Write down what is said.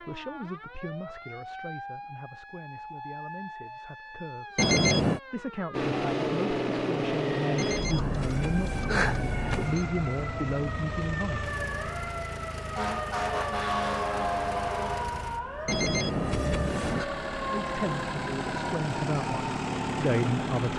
The shoulders of the pure muscular are straighter and have a squareness where the alimentives have curves. This accounts for the fact that most distinguishing are not square, but medium or below medium in height. These tend to be squareness of outline, again other